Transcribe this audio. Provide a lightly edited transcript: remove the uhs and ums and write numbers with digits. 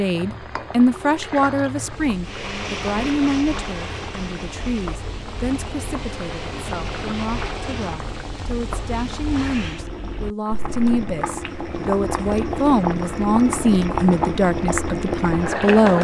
Bathe in the fresh water of a spring that gliding among the turf under the trees thence precipitated itself from rock to rock till its dashing murmurs were lost in the abyss, though its white foam was long seen amid the darkness of the pines below.